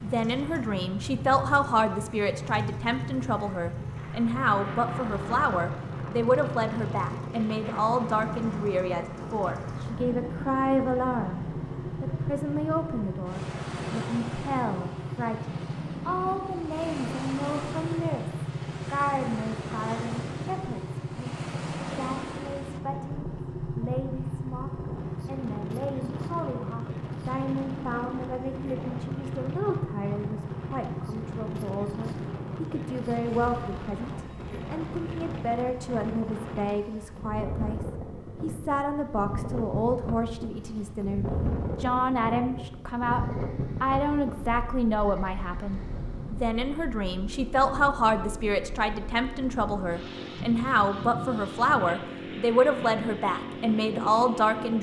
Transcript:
Then in her dream, she felt how hard the spirits tried to tempt and trouble her, and how, but for her flower, they would have led her back and made all dark and dreary as before. She gave a cry of alarm, but presently opened the door, looking pale, frightened. All the names I know from nurse, gardener's garden, shepherd's piece, dancers, buttons, lady's smock, and the lady's hollyhock. Diamond found that every clipping she was a little tired and was quite comfortable towards her. He could do very well for the present, and thinking it better to unmove his bag in his quiet place, he sat on the box till the old horse should have eaten his dinner. John Adams should come out. I don't exactly know what might happen. Then in her dream, she felt how hard the spirits tried to tempt and trouble her, and how, but for her flower, they would have led her back and made all dark and